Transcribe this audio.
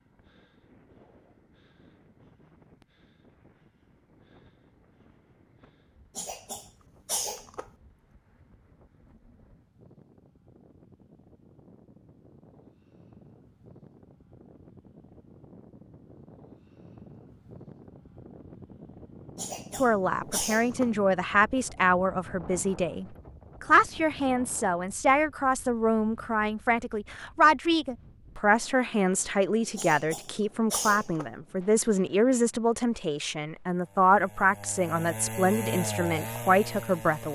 To her lap, preparing to enjoy the happiest hour of her busy day. Clasp your hands so and stagger across the room, crying frantically, "Rodrigo!" Pressed her hands tightly together to keep from clapping them, for this was an irresistible temptation, and the thought of practicing on that splendid instrument quite took her breath away.